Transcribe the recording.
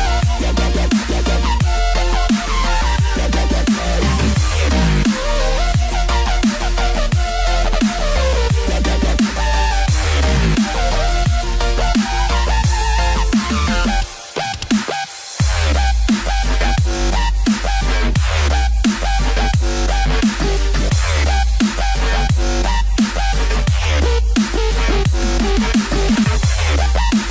(no speech)